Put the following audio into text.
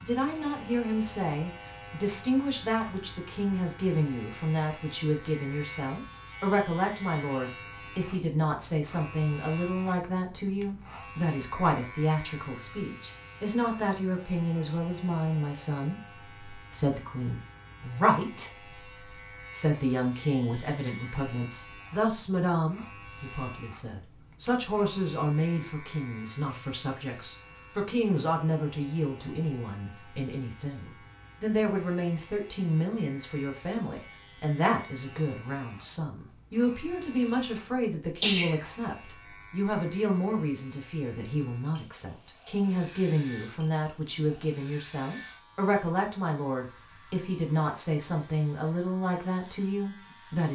Did I not hear him say, 'Distinguish that which the king has given you from that which you have given yourself'? Recollect, my lord, if he did not say something a little like that to you. That is quite a theatrical speech. Is not that your opinion as well as mine, my son?" said the queen. "Right!" said the young king, with evident repugnance. "Thus, madame," he promptly said, "such horses are made for kings, not for subjects; for kings ought never to yield to any one in anything." "Then there would remain 13 millions for your family, and that is a good round sum. You appear to be much afraid that the king will accept. You have a deal more reason to fear that he will not accept. King has given you from that which you have given yourself? Recollect, my lord, if he did not say something a little like that to you. That